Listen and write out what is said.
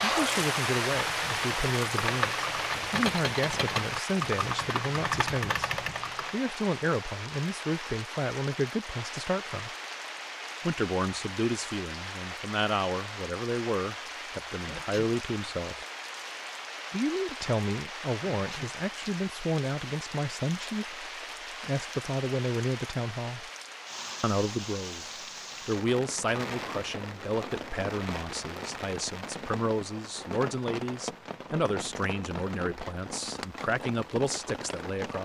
I'm pretty sure we can get away with the opinion of the balloon. Even if our gas container is so damaged that it will not sustain us. We are still an aeroplane, and this roof being flat will make a good place to start from. Winterbourne subdued his feelings, and from that hour, whatever they were, kept them entirely to himself. Do you mean to tell me a warrant has actually been sworn out against my son, Chief? Asked the father when they were near the town hall. On out of the grove, their wheels silently crushing delicate patterned mosses, hyacinths, primroses, lords and ladies, and other strange and ordinary plants, and cracking up little sticks that lay across